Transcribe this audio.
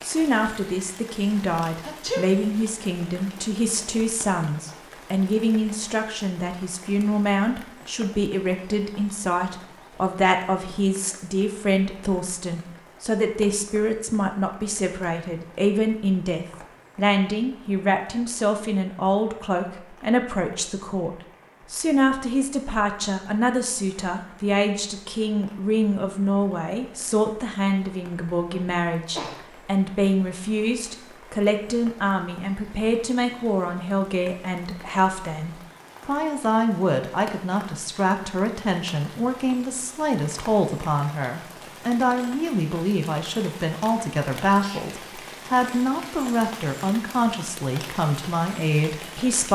Soon after this the king died, leaving his kingdom to his 2 sons, and giving instruction that his funeral mound should be erected in sight of that of his dear friend Thorsten, so that their spirits might not be separated, even in death. Landing, he wrapped himself in an old cloak and approached the court. Soon after his departure, another suitor, the aged King Ring of Norway, sought the hand of Ingeborg in marriage, and being refused, collected an army and prepared to make war on Helge and Halfdan. Try as I would, I could not distract her attention or gain the slightest hold upon her, and I really believe I should have been altogether baffled, had not the rector unconsciously come to my aid. He